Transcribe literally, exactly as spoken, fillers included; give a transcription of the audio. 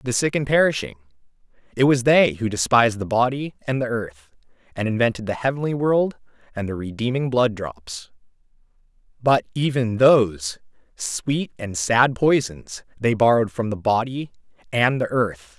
the sick and perishing. It was they who despised the body and the earth, and invented the heavenly world and the redeeming blood drops. But even those sweet and sad poisons they borrowed from the body and the earth,